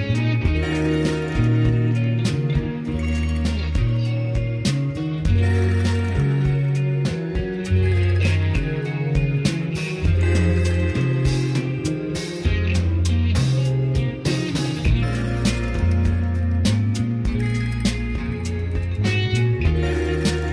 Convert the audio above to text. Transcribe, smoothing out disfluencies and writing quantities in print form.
(no speech)